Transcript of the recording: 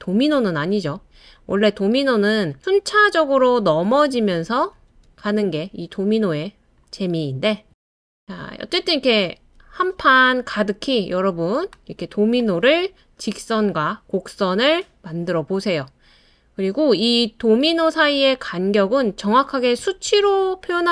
도미노는 아니죠. 원래 도미노는 순차적으로 넘어지면서 가는 게 이 도미노의 재미인데, 자, 어쨌든 이렇게 한 판 가득히 여러분 이렇게 도미노를 직선과 곡선을 만들어 보세요. 그리고 이 도미노 사이의 간격은 정확하게 수치로 표현하면